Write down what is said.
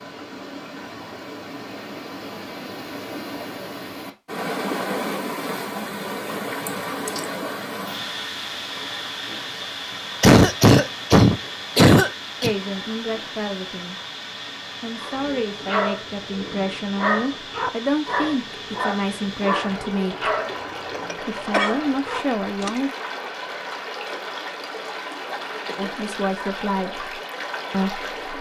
Agent in Black Velveteen. I'm sorry if I make that impression on you. I don't think it's a nice impression to make. If I were not sure you only... His wife replied.